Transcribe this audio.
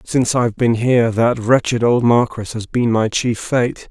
Since I've been here, that wretched old Marquis has been my chief fate.